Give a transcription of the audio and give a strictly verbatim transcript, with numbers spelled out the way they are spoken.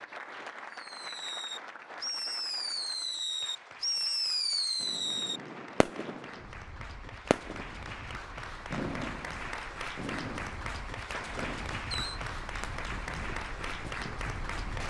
(no speech)